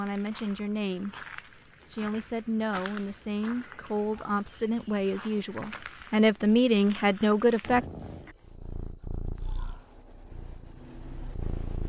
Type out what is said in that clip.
when I mentioned your name. She only said no in the same cold, obstinate way as usual. And if the meeting had no good effect